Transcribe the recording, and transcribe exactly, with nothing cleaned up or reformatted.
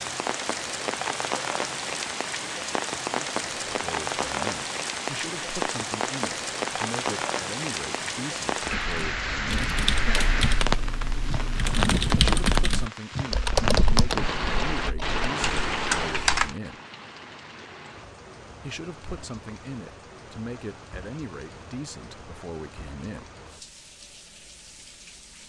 You should have put something in it to make it, at any rate, decent for You should have put something in it to make it, at any rate, decent for in. He should have put something in it to make it, at any rate, decent before we came in.